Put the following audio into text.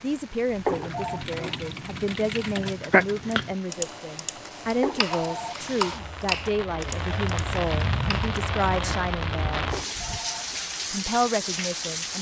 These appearances and disappearances have been designated as movement and resistance. At intervals, truth, that daylight of the human soul, can be descried shining there. Compel recognition